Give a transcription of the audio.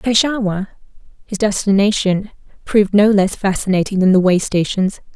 Peshawar, his destination, proved no less fascinating than the way stations.